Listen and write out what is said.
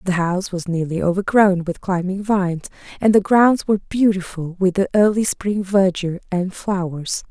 The house was nearly overgrown with climbing vines, and the grounds were beautiful with the early spring verdure and flowers.